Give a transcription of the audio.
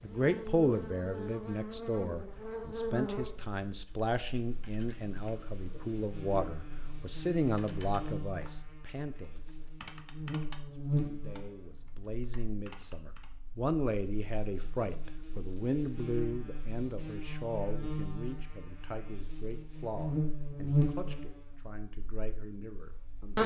The great polar bear lived next door and spent his time splashing in and out of a pool of water or sitting on a block of ice, panting. Spring day was blazing midsummer. One lady had a fright, for the wind blew the end of her shawl within reach of the tiger's great claw, and he clutched it, trying to drag her nearer.